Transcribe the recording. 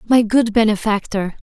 My good benefactor,